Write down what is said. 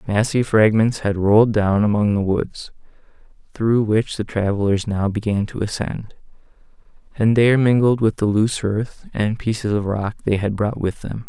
Massy fragments had rolled down among the woods, through which the travelers now began to ascend, and there mingled with the loose earth and pieces of rock they had brought with them.